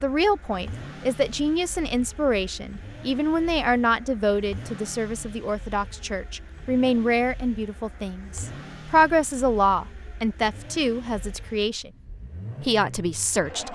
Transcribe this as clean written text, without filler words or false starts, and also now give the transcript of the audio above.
The real point is that genius and inspiration, even when they are not devoted to the service of the Orthodox Church, remain rare and beautiful things. Progress is a law, and theft too has its creation. He ought to be searched